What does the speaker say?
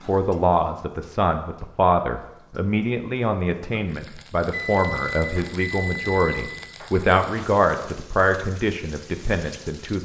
for the laws of the Son with the Father, immediately on the attainment by the former of his legal majority, without regard to the prior condition of dependence and tutelage.